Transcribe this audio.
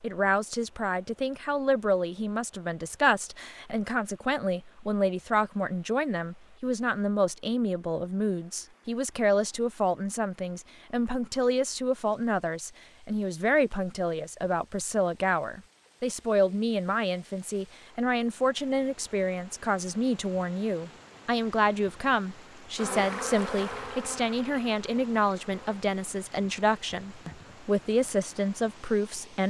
It roused his pride to think how liberally he must have been discussed, and consequently, when Lady Throckmorton joined them, he was not in the most amiable of moods. He was careless to a fault in some things, and punctilious to a fault in others, and he was very punctilious about Priscilla Gower. They spoiled me in my infancy, and my unfortunate experience causes me to warn you. I am glad you have come, she said, simply, extending her hand in acknowledgment of Dennis's introduction. With the assistance of proofs and